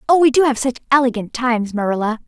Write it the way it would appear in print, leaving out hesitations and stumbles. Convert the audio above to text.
Oh, we do have such elegant times, Marilla.